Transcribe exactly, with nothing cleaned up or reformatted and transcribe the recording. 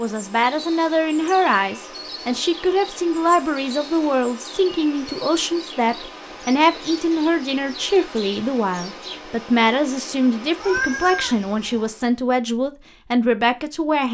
was as bad as another in her eyes, and she could have seen the libraries of the world sinking into ocean's depth, and have eaten her dinner cheerfully the while. But matters assumed a different complexion when she was sent to Edgewood and Rebecca to Wareham.